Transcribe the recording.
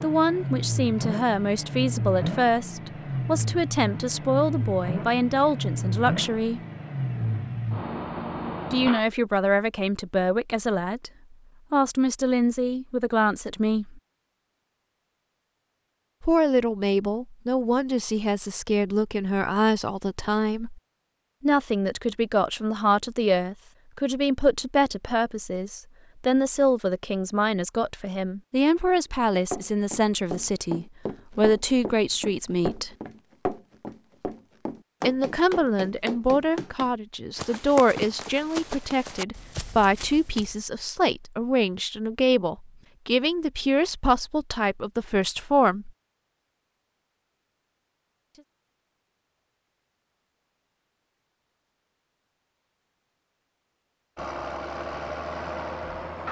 The one which seemed to her most feasible at first was to attempt to spoil the boy by indulgence and luxury. "Do you know if your brother ever came to Berwick as a lad?" asked Mr. Lindsey, with a glance at me. Poor little Mabel! No wonder she has a scared look in her eyes all the time. Nothing that could be got from the heart of the earth could have been put to better purposes than the silver the king's miners got for him. The Emperor's palace is in the centre of the city, where the two great streets meet. In the Cumberland and Border cottages, the door is generally protected by 2 pieces of slate arranged in a gable, giving the purest possible type of the first form.